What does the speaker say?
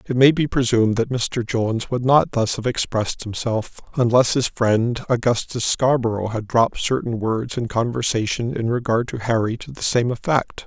It may be presumed that Mr. Jones would not thus have expressed himself, unless his friend Augustus Scarborough had dropped certain words in conversation in regard to Harry to the same effect.